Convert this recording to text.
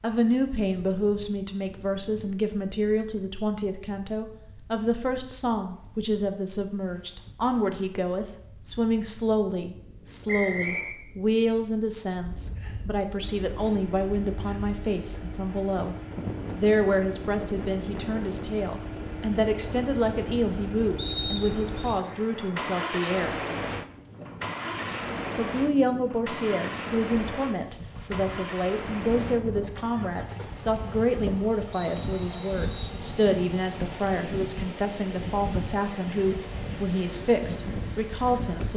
Of a new pain behooves me to make verses and give material to the 20th Canto of the first Song, which is of the Submerged. Onward he goeth, swimming slowly, slowly, wheels and ascends, but I perceive it only by wind upon my face and from below. There where his breast had been he turned his tail, and that extended like an eel he moved, and with his paws drew to himself the air. For Gulielmo Borsier, who is in torment for thus of late, and goes there with his comrades, doth greatly mortify us with his words. Stood even as the friar who is confessing the false assassin who, when he is fixed, recalls him, so